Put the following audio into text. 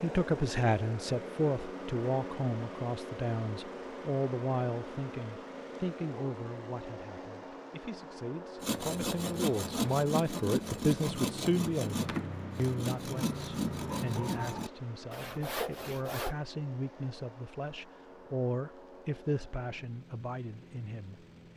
He took up his hat and set forth to walk home across the downs, all the while thinking over what had happened. If he succeeds, promise him rewards, my life for it, the business would soon be over. He knew not whence, and he asked himself if it were a passing weakness of the flesh, or if this passion abided in him,